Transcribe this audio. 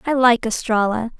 I like Astrala.